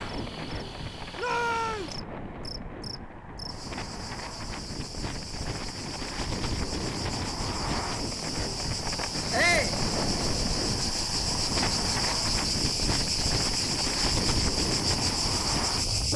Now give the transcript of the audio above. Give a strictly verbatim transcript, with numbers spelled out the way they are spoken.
(no speech)